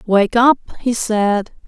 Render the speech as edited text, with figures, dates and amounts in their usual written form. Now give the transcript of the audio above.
"Wake up," he said.